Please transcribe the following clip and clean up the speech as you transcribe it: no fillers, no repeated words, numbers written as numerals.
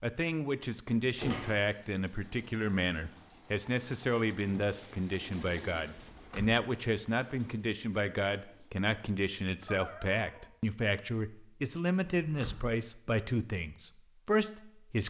A thing which is conditioned to act in a particular manner has necessarily been thus conditioned by God, and that which has not been conditioned by God cannot condition itself to act. Manufacturer is limited in his price by two things. First, his